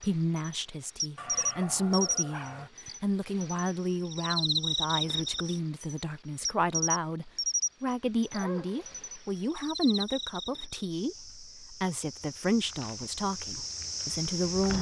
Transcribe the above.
He gnashed his teeth and smote the air, and looking wildly round with eyes which gleamed through the darkness, cried aloud, "Raggedy Andy, will you have another cup of tea?" As if the French doll was talking, was into the room